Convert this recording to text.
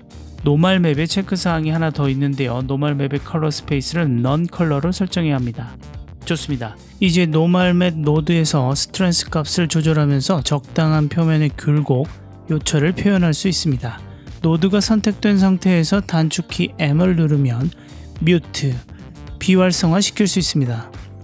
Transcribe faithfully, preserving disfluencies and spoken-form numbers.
노멀 맵에 체크사항이 하나 더 있는데요. 노멀 맵의 컬러 스페이스를 넌 컬러로 설정해야 합니다. 좋습니다. 이제 노멀 맵 노드에서 스트렝스 값을 조절하면서 적당한 표면의 굴곡, 요철을 표현할 수 있습니다. 노드가 선택된 상태에서 단축키 M을 누르면 뮤트, 비활성화 시킬 수 있습니다.